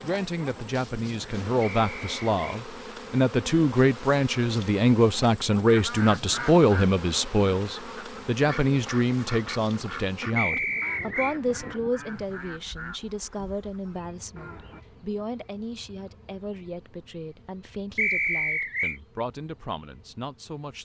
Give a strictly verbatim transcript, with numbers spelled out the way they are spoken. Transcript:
Granting that the Japanese can hurl back the Slav, and that the two great branches of the Anglo-Saxon race do not despoil him of his spoils, the Japanese dream takes on substantiality. Upon this close interrogation, she discovered an embarrassment beyond any she had ever yet betrayed, and faintly replied, and brought into prominence not so much